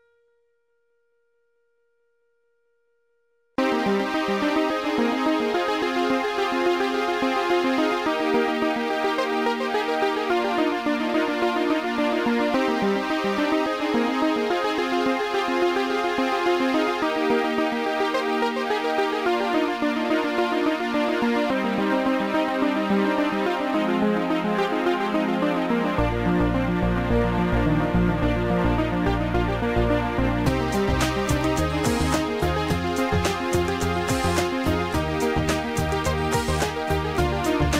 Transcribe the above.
(no speech)